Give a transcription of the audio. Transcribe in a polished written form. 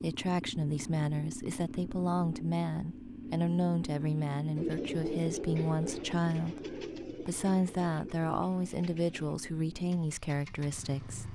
The attraction of these matters is that they belong to man, and are known to every man in virtue of his being once a child. Besides that, there are always individuals who retain these characteristics,